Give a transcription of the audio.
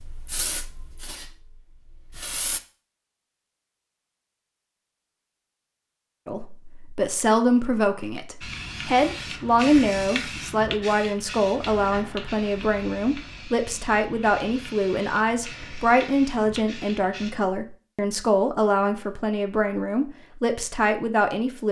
but seldom provoking it. Head, long and narrow, slightly wider than skull, allowing for plenty of brain room, lips tight without any flew, and eyes bright and intelligent and dark in color. Skull, allowing for plenty of brain room, lips tight without any flew.